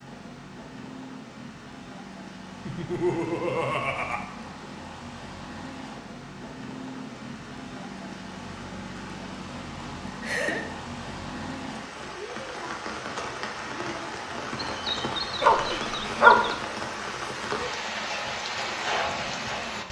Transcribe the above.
(no speech)